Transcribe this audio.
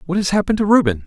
What has happened to Ruben?